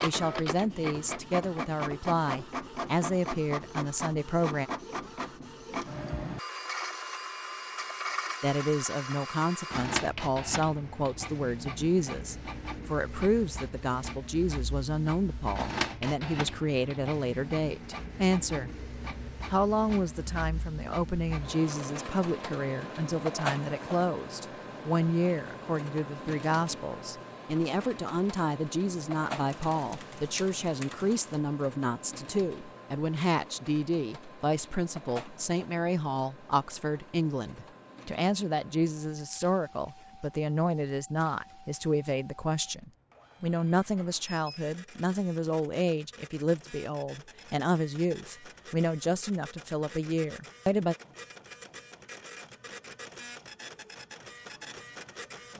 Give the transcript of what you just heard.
We shall present these, together with our reply, as they appeared on the Sunday program. That it is of no consequence that Paul seldom quotes the words of Jesus, for it proves that the gospel Jesus was unknown to Paul, and that he was created at a later date. Answer: how long was the time from the opening of Jesus' public career until the time that it closed? 1 year, according to the 3 Gospels. In the effort to untie the Jesus knot by Paul, the church has increased the number of knots to 2. Edwin Hatch, D.D., Vice Principal, St. Mary Hall, Oxford, England. To answer that Jesus is historical, but the anointed is not, is to evade the question. We know nothing of his childhood, nothing of his old age, if he lived to be old, and of his youth. We know just enough to fill up a year.